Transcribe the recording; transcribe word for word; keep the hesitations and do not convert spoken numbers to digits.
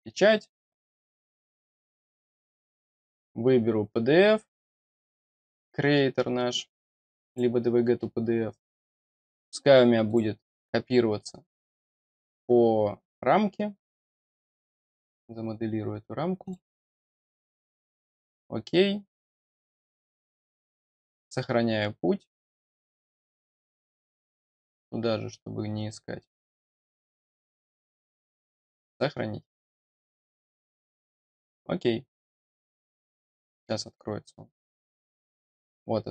Печать. Выберу пи ди эф. Creator наш. Либо ди ви джи to пи ди эф. Пускай у меня будет копироваться по рамке. Замоделирую эту рамку. Окей. Сохраняю путь. Туда же, чтобы не искать. Сохранить. Окей. Сейчас откроется. Вот.